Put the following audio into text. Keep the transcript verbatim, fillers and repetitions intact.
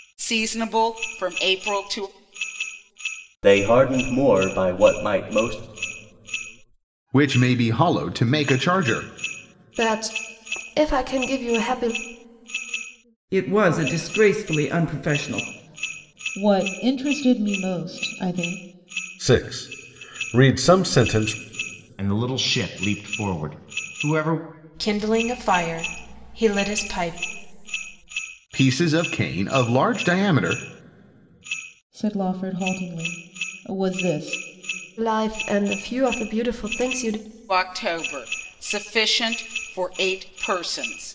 Seasonable from April to... They hardened more by what might most... Which may be hollowed to make a charger. But if I can give you a happy... It was a disgracefully unprofessional. What interested me most, I think. Six. Read some sentence. And the little ship leaped forward. Whoever... Kindling a fire, he lit his pipe. Pieces of cane of large diameter, said Lawford haltingly. Was this? Life and a few of the beautiful things you did. October, sufficient for eight persons.